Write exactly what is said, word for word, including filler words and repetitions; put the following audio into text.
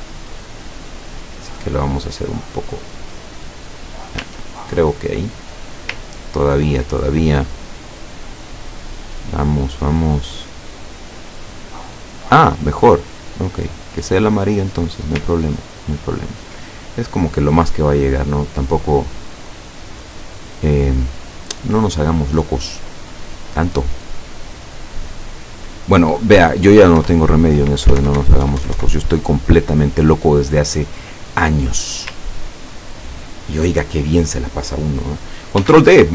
Así que lo vamos a hacer un poco, creo que ahí, todavía, todavía, vamos, vamos, ah, mejor, ok, que sea el amarillo entonces, no hay problema, no hay problema, es como que lo más que va a llegar, ¿no? Tampoco, eh, no nos hagamos locos tanto. Bueno, vea, yo ya no tengo remedio en eso de no nos hagamos locos. Yo estoy completamente loco desde hace años. Y oiga, qué bien se la pasa uno, ¿eh? Control D.